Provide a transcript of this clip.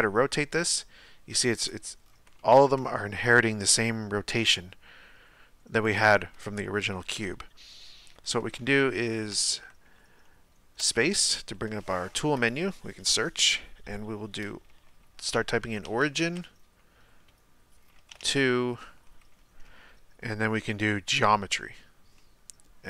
to rotate this, you see it's all of them are inheriting the same rotation that we had from the original cube. So what we can do is space to bring up our tool menu. We can search, and we will start typing in origin 2, and then we can do geometry.